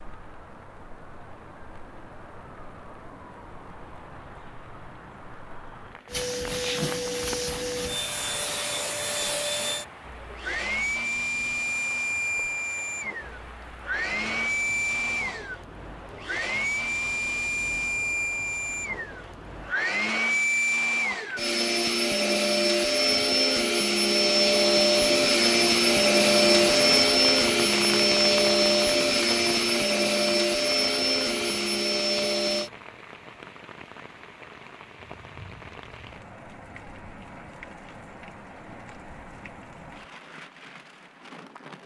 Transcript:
(no speech)